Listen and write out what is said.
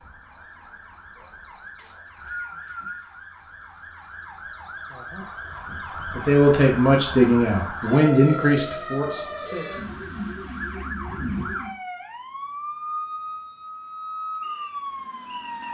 But they will take much digging out. Wind increased to force 6.